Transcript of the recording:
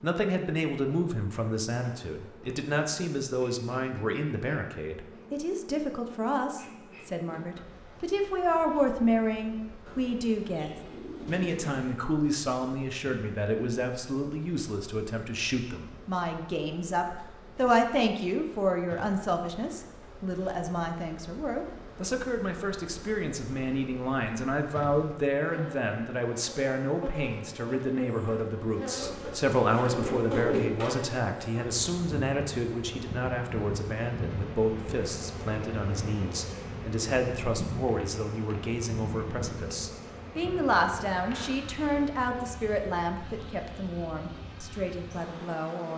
Nothing had been able to move him from this attitude. It did not seem as though his mind were in the barricade. "It is difficult for us," said Margaret. "But if we are worth marrying, we do guess." Many a time the coolies solemnly assured me that it was absolutely useless to attempt to shoot them. "My game's up, though I thank you for your unselfishness, little as my thanks are worth." Thus occurred my first experience of man-eating lions, and I vowed there and then that I would spare no pains to rid the neighborhood of the brutes. Several hours before the barricade was attacked, he had assumed an attitude which he did not afterwards abandon, with both fists planted on his knees, and his head thrust forward as though he were gazing over a precipice. Being the last down, she turned out the spirit lamp that kept them warm, straightened by the blow, or